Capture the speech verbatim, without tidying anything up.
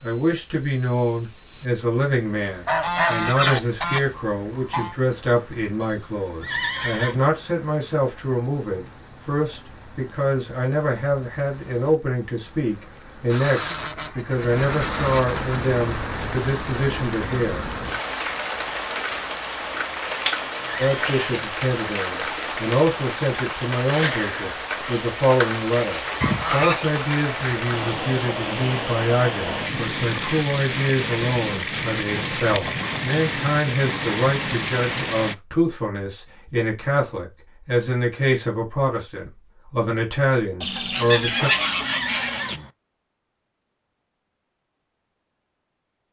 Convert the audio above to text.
I wish to be known as a living man, and not as a scarecrow which is dressed up in my clothes. I have not set myself to remove it, first, because I never have had an opening to speak, and next, because I never saw in them the disposition to hear. Archbishop of Canterbury, and also sent it to my own bishop with the following letter. False ideas may be refuted indeed by argument, but by true ideas alone are they expelled. Mankind has the right to judge of truthfulness in a Catholic, as in the case of a Protestant, of an Italian, or of a Czech.